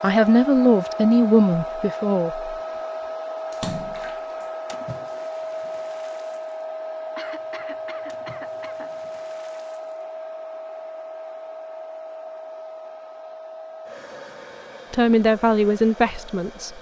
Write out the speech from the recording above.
I have never loved any woman before. Determined their value as investments